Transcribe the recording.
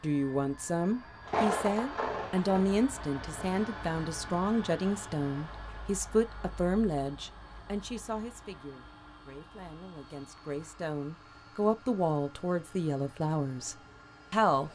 "Do you want some?" he said, and on the instant his hand had found a strong jutting stone, his foot a firm ledge, and she saw his figure, grey flannel against grey stone, go up the wall towards the yellow flowers. "Hell,"